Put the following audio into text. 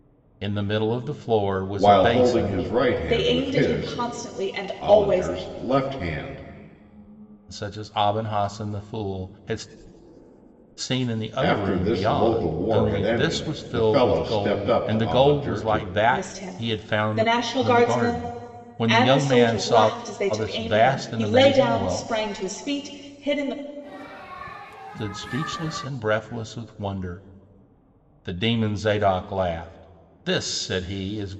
In the middle of the floor was a basin. While holding his right hand they aimed at him constantly and always left hand. Such as Aben Hassan the Fool had seen in the other room beyond, only this was filled with gold, and the gold was like that he had found in the garden. When the young man saw this vast and amazing wealth, sprang to his feet, hid in the stood speechless and breathless with wonder. The demon Zadok laughed. "This," said he, "is